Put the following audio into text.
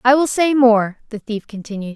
I will say more, the thief continued.